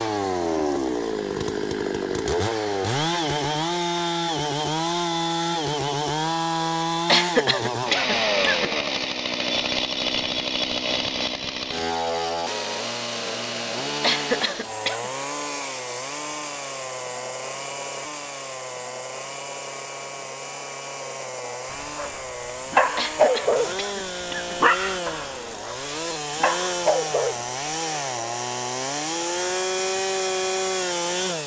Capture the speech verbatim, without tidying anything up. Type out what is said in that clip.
(no speech)